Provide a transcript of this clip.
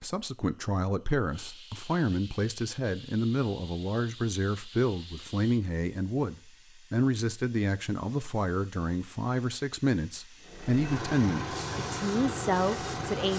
subsequent trial at Paris, a fireman placed his head in the middle of a large brazier filled with flaming hay and wood, and resisted the action of the fire during 5 or 6 minutes, and even 10 minutes. "To me so," said Amy.